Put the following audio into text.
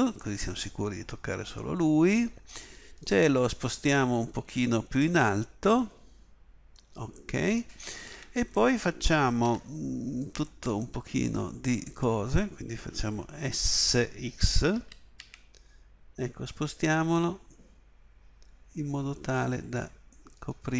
così siamo sicuri di toccare solo lui. Ce lo spostiamo un pochino più in alto, ok, e poi facciamo tutto un pochino di cose, quindi facciamo SX, ecco, spostiamolo in modo tale da coprire